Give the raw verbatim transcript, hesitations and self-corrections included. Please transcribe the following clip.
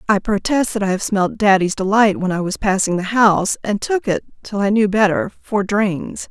I protest that I have smelt Daddy's Delight when I was passing the house, and took it, till I knew better, for drains.